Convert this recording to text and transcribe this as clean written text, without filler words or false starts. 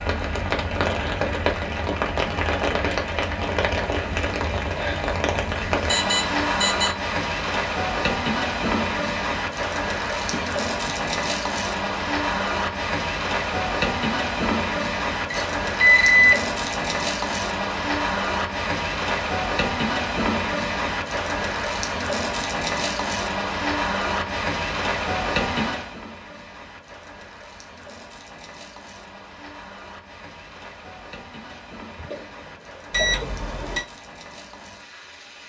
(no speech)